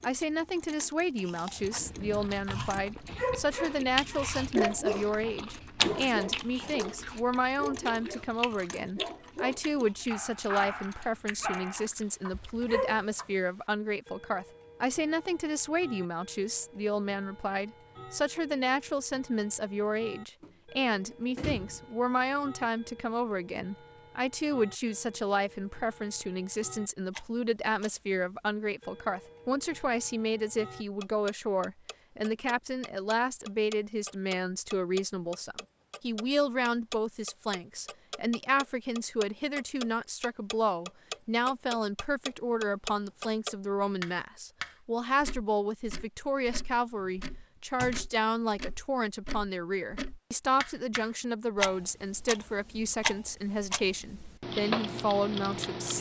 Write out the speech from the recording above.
"I say nothing to dissuade you, Malchus," the old man replied, "such are the natural sentiments of your age, and, methinks, were my own time to come over again, I too would choose such a life in preference to an existence in the polluted atmosphere of ungrateful Carthage." "I say nothing to dissuade you, Malchus," the old man replied, "such are the natural sentiments of your age, and, methinks, were my own time to come over again, I too would choose such a life in preference to an existence in the polluted atmosphere of ungrateful Carthage." Once or twice he made as if he would go ashore, and the captain at last abated his demands to a reasonable sum. He wheeled round both his flanks, and the Africans who had hitherto not struck a blow, now fell in perfect order upon the flanks of the Roman mass, while Hasdrubal with his victorious cavalry charged down like a torrent upon their rear. He stopped at the junction of the roads and stood for a few seconds in hesitation. Then he followed Malchus.